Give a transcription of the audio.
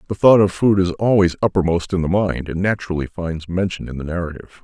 The thought of food is always uppermost in the mind and naturally finds mention in the narrative.